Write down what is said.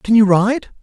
Can you ride?